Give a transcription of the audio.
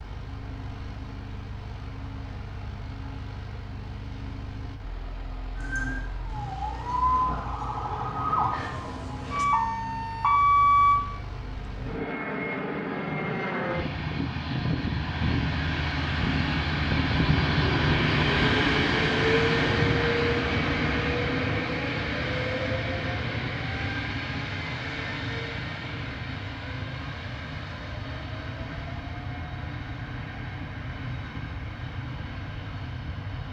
(no speech)